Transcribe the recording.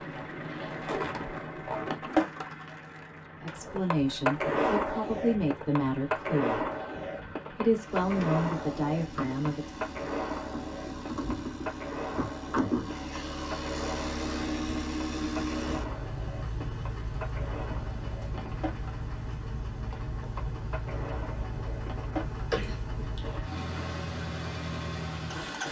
Explanation will probably make the matter clear. It is well known that the diaphragm of a